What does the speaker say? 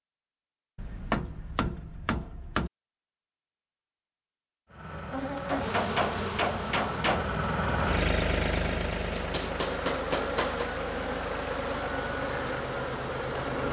(no speech)